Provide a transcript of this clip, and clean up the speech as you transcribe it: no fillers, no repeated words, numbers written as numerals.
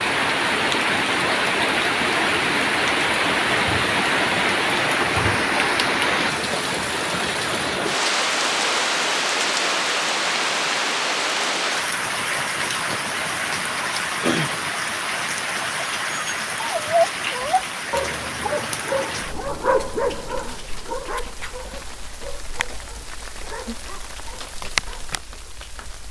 (no speech)